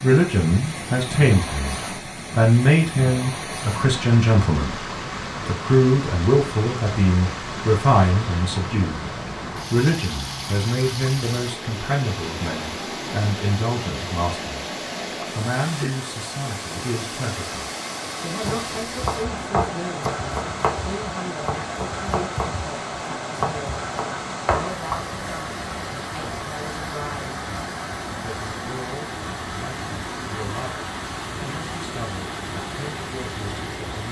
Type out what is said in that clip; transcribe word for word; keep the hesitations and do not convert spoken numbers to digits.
Religion has tamed him, and made him a Christian gentleman. The crude and willful have been refined and subdued. Religion has made him the most companionable of men, and indulgent master. A man whose society is perfect.